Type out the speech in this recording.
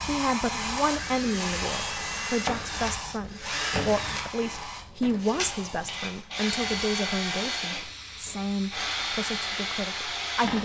He had but one enemy in the world, for Jack's best friend, or at least he was his best friend until the days of her engagement. Same, persisted the critic. I think